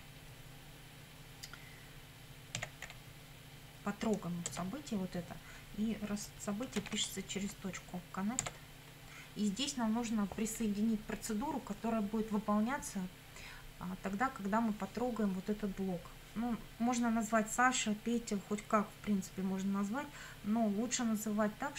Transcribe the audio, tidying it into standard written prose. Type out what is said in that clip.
потроганном событии вот это. И событие пишется через точку Connect. И здесь нам нужно присоединить процедуру, которая будет выполняться тогда, когда мы потрогаем вот этот блок. Ну, можно назвать Саша, Петя, хоть как, в принципе, можно назвать, но лучше называть так,